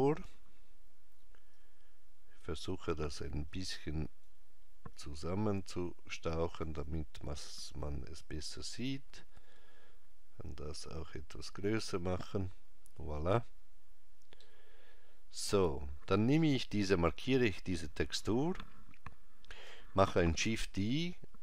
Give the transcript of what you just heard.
Ich versuche das ein bisschen zusammenzustauchen, damit man es besser sieht. Kann das auch etwas größer machen. Voilà. So, dann markiere ich diese Textur, mache ein Shift-I